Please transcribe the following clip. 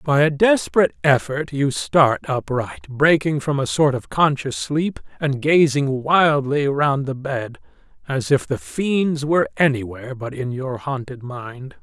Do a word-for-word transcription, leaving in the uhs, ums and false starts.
By a desperate effort you start upright, breaking from a sort of conscious sleep, and gazing wildly round the bed, as if the fiends were anywhere but in your haunted mind.